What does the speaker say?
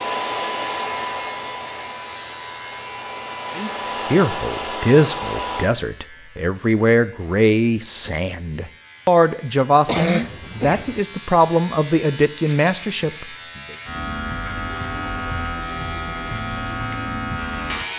Fearful, dismal desert. Everywhere gray sand. Lord Javasana, that is the problem of the Adityan mastership.